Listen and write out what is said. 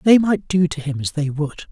They might do to him as they would.